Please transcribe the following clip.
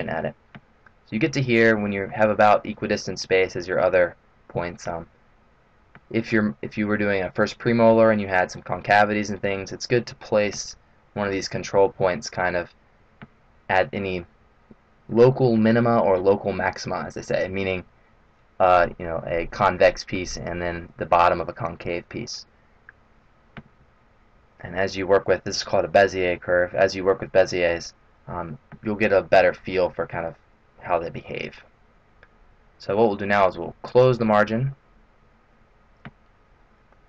at it. So you get to here when you have about equidistant space as your other points. If you were doing a first premolar and you had some concavities and things, it's good to place one of these control points kind of at any local minima or local maxima, as they say, meaning a convex piece and then the bottom of a concave piece. And as you work with, this is called a Bezier curve, as you work with Beziers, you'll get a better feel for kind of how they behave. So what we'll do now is we'll close the margin,